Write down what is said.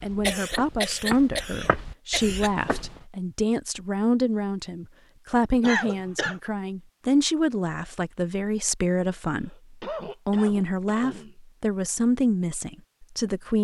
and when her papa stormed at her, she laughed and danced round and round him, clapping her hands and crying. Then she would laugh like the very spirit of fun. Only in her laugh, there was something missing. To the queen